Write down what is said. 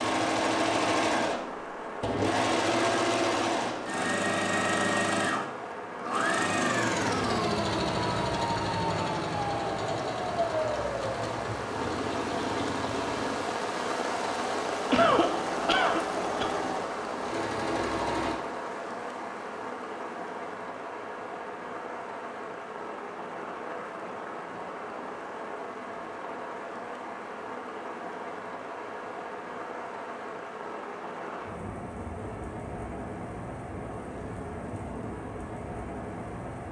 (no speech)